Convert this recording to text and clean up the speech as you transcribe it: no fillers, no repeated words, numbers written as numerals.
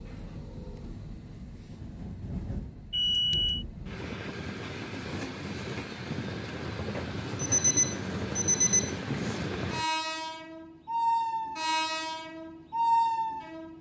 (no speech)